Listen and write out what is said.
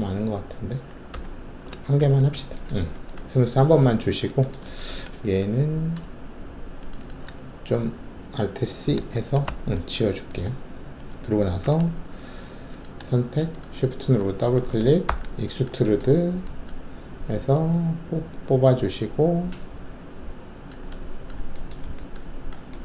많은 것 같은데 한 개만 합시다. 스무스 한 번만 주시고 얘는 좀 Alt C 해서 지워줄게요. 그러고 나서 선택 Shift 누르고 더블 클릭 익스트루드 해서 뽑아주시고